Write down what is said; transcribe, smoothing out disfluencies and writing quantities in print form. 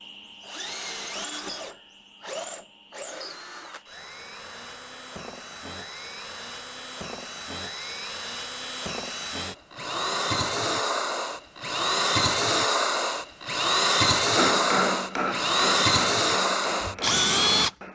(no speech)